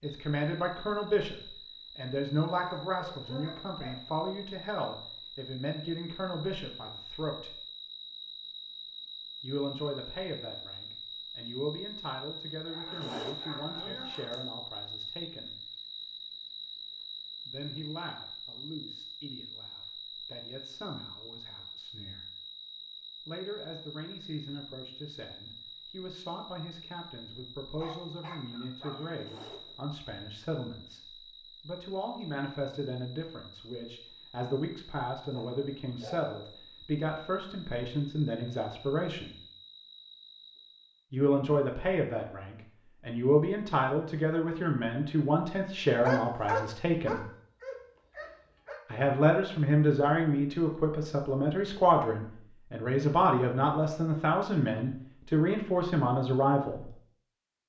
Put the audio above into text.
is commanded by Colonel Bishop, and there's no lack of rascals in your company to follow you to hell if it meant getting Colonel Bishop by the throat. You will enjoy the pay of that rank, and you will be entitled, together with your men, to 1/10 share in all prizes taken." Then he laughed, a loose, idiot laugh, that yet somehow was half a sneer. Later, as the rainy season approached its end, he was sought by his captains with proposals of remunerative raids on Spanish settlements. But to all he manifested an indifference which, as the weeks passed and the weather became settled, begot first impatience and then exasperation. "You will enjoy the pay of that rank, and you will be entitled, together with your men, to 1/10 share in all prizes taken. I have letters from him desiring me to equip a supplementary squadron and raise a body of not less than 1,000 men to reinforce him on his arrival.